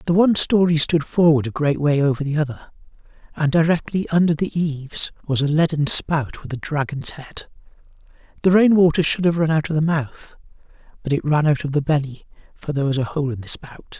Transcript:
The one story stood forward a great way over the other, and directly under the eaves was a leaden spout with a dragon's head. The rainwater should have run out of the mouth, but it ran out of the belly, for there was a hole in the spout.